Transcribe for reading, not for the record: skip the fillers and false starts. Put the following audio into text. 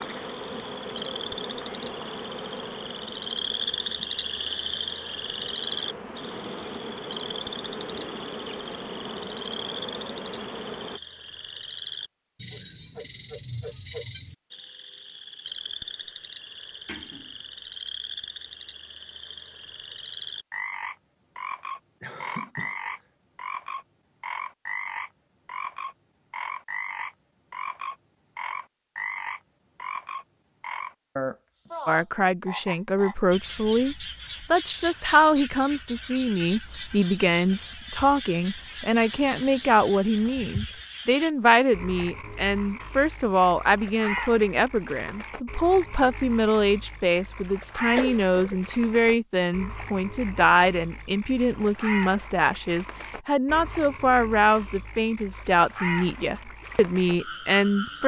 Cried Grushenka reproachfully. That's just how he comes to see me. He begins talking, and I can't make out what he means. They'd invited me, and first of all, I began quoting epigrams. The Pole's puffy middle-aged face with its tiny nose and two very thin, pointed, dyed, and impudent-looking mustaches had not so far aroused the faintest doubts in Mitya. And